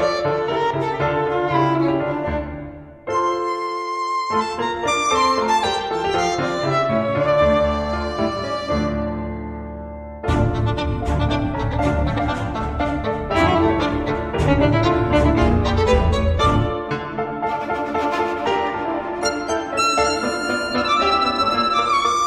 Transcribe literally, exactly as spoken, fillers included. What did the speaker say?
(no speech)